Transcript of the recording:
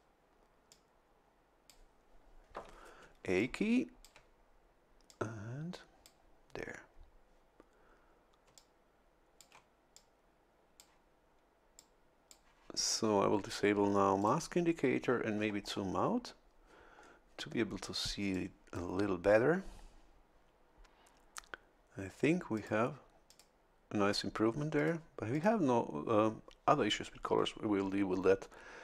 A key, and there. So I will disable now mask indicator and maybe zoom out to be able to see it a little better. I think we have a nice improvement there, but we have no other issues with colors. We will deal with that